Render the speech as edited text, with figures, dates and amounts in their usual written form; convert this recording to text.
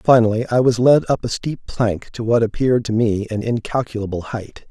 Finally, I was led up a steep plank to what appeared to me an incalculable height.